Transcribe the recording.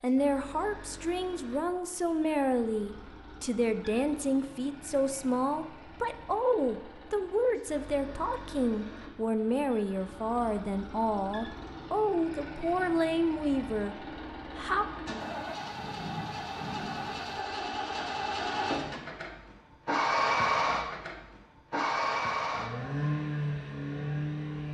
and their harp strings rung so merrily, to their dancing feet so small. But oh, the words of their talking were merrier far than all. Oh, the poor lame weaver, how...